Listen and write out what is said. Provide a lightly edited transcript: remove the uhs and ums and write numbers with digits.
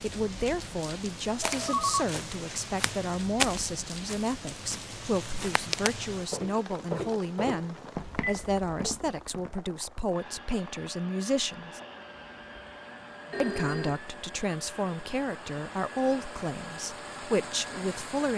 It would therefore be just as absurd to expect that our moral systems and ethics will produce virtuous, noble, and holy men, as that our aesthetics will produce poets, painters, and musicians. Conduct to transform character are old claims, which, with fuller